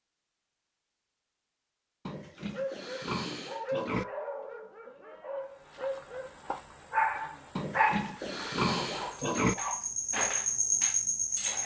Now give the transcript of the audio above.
(no speech)